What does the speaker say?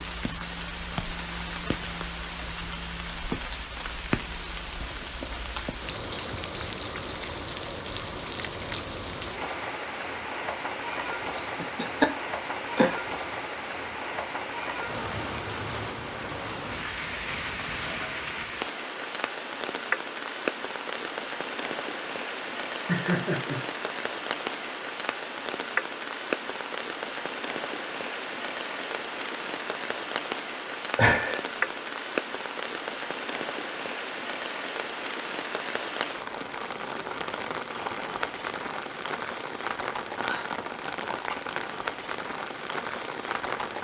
(no speech)